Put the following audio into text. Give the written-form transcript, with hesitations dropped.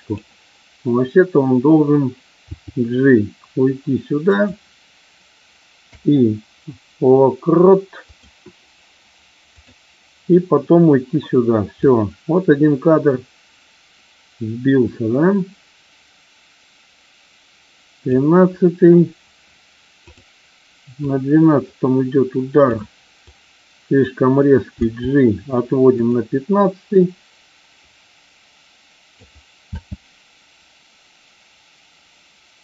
Вообще-то он должен G уйти сюда и локрот и потом уйти сюда. Все. Вот один кадр сбился, да? 13-й. На 12-м идет удар слишком резкий. G отводим на 15-й.